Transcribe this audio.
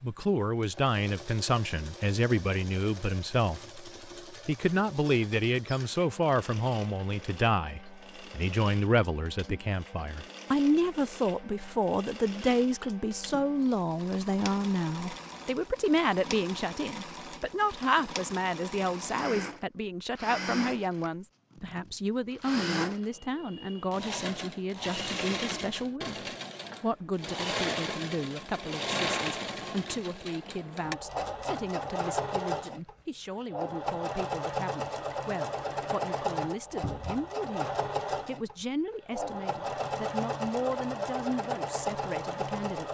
McClure was dying of consumption, as everybody knew but himself. He could not believe that he had come so far from home only to die, and he joined the revelers at the campfire. I never thought before that the days could be so long as they are now. They were pretty mad at being shut in, but not half as mad as the old sow is at being shut out from her young ones. Perhaps you are the only one in this town, and God has sent you here just to do a special work. What good do they think they can do, a couple of sisters and 2 or 3 kid vamps setting up to list religion? He surely wouldn't call people that haven't, well, what you call enlisted with him, would he? It was generally estimated that not more than a dozen votes separated the candidates.